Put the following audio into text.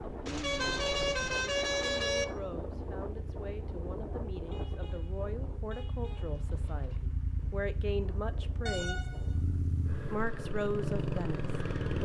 A blue rose found its way to one of the meetings of the Royal Horticultural Society, where it gained much praise. Mark's Rose of Venice.